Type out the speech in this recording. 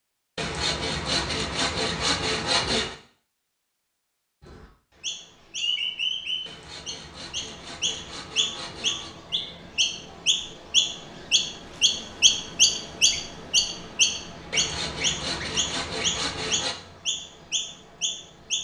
(no speech)